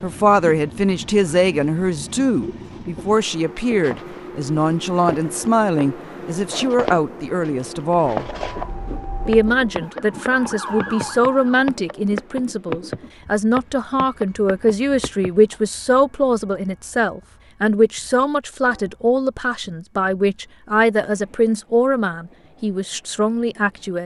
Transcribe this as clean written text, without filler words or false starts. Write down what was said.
Her father had finished his egg and hers too, before she appeared, as nonchalant and smiling as if she were out the earliest of all. We imagined that Francis would be so romantic in his principles as not to hearken to a casuistry which was so plausible in itself, and which so much flattered all the passions by which, either as a prince or a man, he was strongly actuated.